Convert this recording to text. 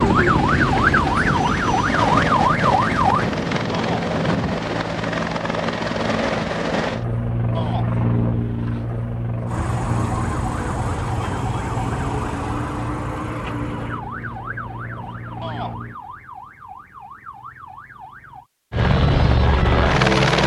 (no speech)